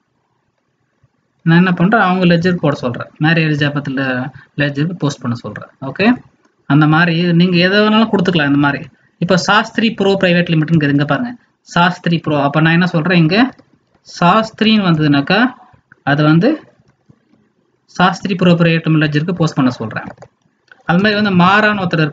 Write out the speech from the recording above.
நான் என்ன பண்ணுறேன், அவங்க லெட்ஜர் போட சொல்கிறேன், மேரி எலிஜாபத்தில் லெட்ஜர் போஸ்ட் பண்ண சொல்கிறேன். ஓகே, அந்த மாதிரி நீங்கள் எதை வேணாலும் கொடுத்துக்கலாம். இந்த மாதிரி இப்போ சாஸ்திரி ப்ரோ ப்ரைவேட் லிமிட்னு இங்கே பாருங்கள், சாஸ்திரி ப்ரோ. அப்போ நான் என்ன சொல்கிறேன், இங்கே சாஸ்திரின்னு வந்ததுனாக்கா அது வந்து சாஸ்திரி ப்ரோ ப்ரைவேட் லெட்ஜருக்கு போஸ்ட் பண்ண சொல்கிறேன். அது மாதிரி வந்து மாறான்னு ஒருத்தர்